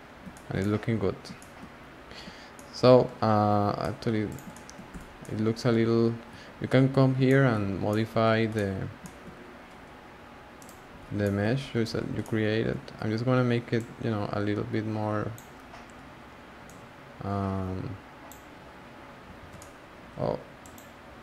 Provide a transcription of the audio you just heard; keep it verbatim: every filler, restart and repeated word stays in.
and it's looking good. So uh, actually it looks a little, you can come here and modify the the mesh that you created. I'm just going to make it, you know, a little bit more um, oh